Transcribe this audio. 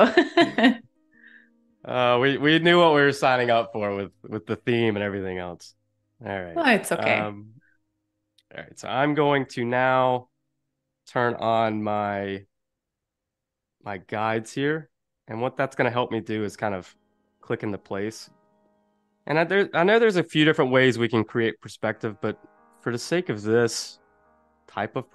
We knew what we were signing up for with the theme and everything else. All right. Well, it's okay. All right. So I'm going to now turn on my guides here. And what that's going to help me do is kind of click into place. And I know there's a few different ways we can create perspective, but for the sake of this type of